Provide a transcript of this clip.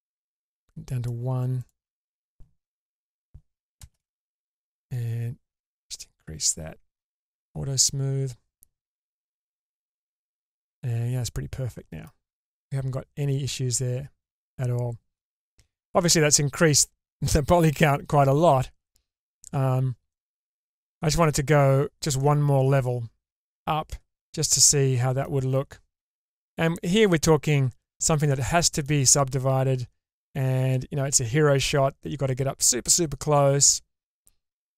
down to 1. And just increase that auto smooth. And yeah, it's pretty perfect now. We haven't got any issues there at all. Obviously, that's increased the poly count quite a lot. I just wanted to go just one more level up just to see how that would look. And here we're talking something that has to be subdivided, and you know, it's a hero shot that you've got to get up super, super close.